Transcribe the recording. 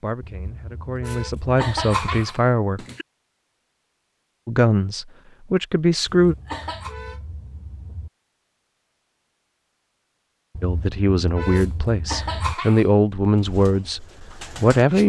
Barbicane had accordingly supplied himself with these firework guns, which could be screwed that he was in a weird place, and the old woman's words, "Whatever